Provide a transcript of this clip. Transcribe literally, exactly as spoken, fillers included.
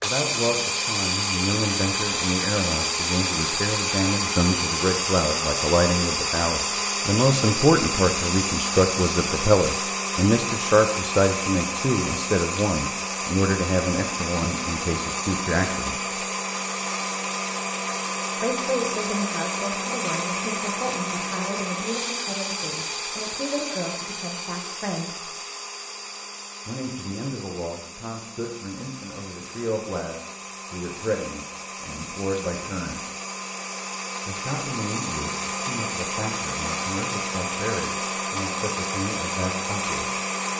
That was the time the young inventor and the aeronaut began to repair the damage done to the Red Cloud by colliding with the tower. The most important part to reconstruct was the propeller, and Mister Sharp decided to make two instead of one, in order to have an extra one in case of future accidents. Great Place was in the house next to the one which Mister Fulton had hired in the beautiful southern city, and the two little girls became fast friends. Running to the end of the wall, Tom stood for an instant over the trio of lads who were threatening and implored by turns. The shopping in Eastwood is too much of a factor in our commercial prosperity to make such a thing as that popular.